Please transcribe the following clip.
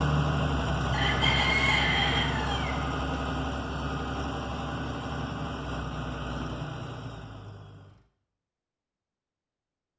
(no speech)